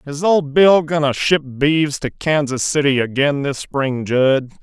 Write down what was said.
Is old Bill gonna ship beeves to Kansas City again this spring, Judd?